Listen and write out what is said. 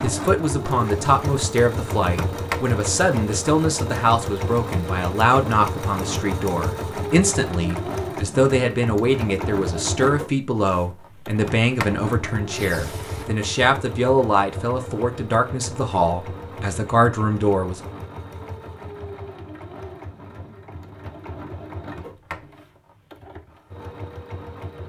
His foot was upon the topmost stair of the flight, when of a sudden the stillness of the house was broken by a loud knock upon the street door. Instantly, as though they had been awaiting it, there was a stir of feet below, and the bang of an overturned chair. Then a shaft of yellow light fell athwart the darkness of the hall, as the guardroom door was